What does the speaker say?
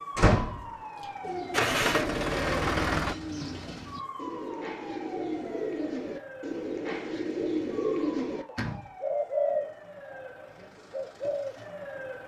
(no speech)